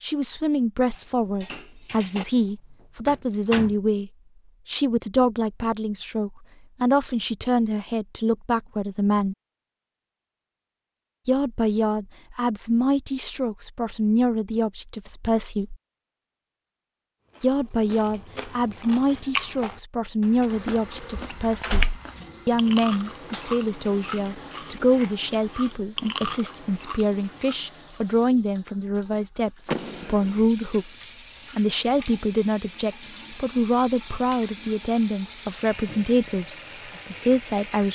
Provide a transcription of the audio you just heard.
She was swimming breast forward, as was he, for that was his only way, she with a dog-like paddling stroke, and often she turned her head to look backward at the man. Yard by yard Ab's mighty strokes brought him nearer the object of his pursuit. Yard by yard Ab's mighty strokes brought him nearer the object of his pursuit. Young men whose tale is told here to go with the Shell people and assist in spearing fish or drawing them from the river's depths upon rude hooks, and the Shell people did not object, but were rather proud of the attendance of representatives of the hillside Irish